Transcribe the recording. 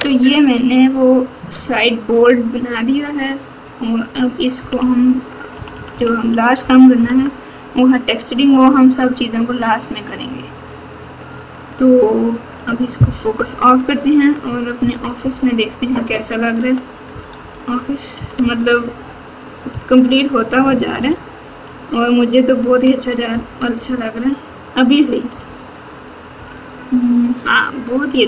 तो ये मैंने वो साइड बोर्ड बना दिया है और अब इसको हम जो हम लास्ट काम करना है वो है टेक्सचरिंग, वो हम सब चीज़ों को लास्ट में करेंगे। तो अब इसको फोकस ऑफ करते हैं और अपने ऑफिस में देखते हैं कैसा लग रहा है। ऑफिस मतलब कंप्लीट होता हुआ जा रहा है और मुझे तो बहुत ही अच्छा लग रहा है अभी से। हाँ बहुत ही